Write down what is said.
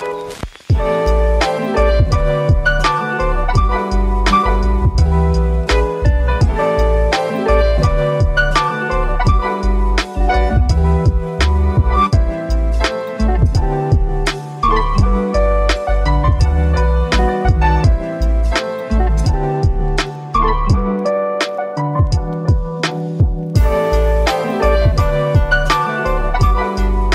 (no speech)